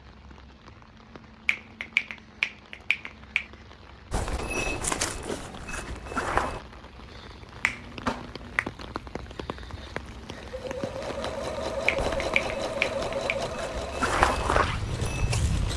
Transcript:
(no speech)